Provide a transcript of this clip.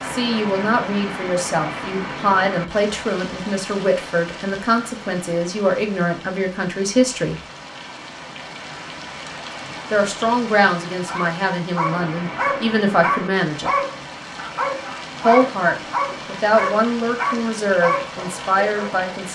See, you will not read for yourself. You hide and play truant with Mr. Whitford, and the consequence is you are ignorant of your country's history. There are strong grounds against my having him in London, even if I could manage it. Whole heart, without one lurking reserve, inspired by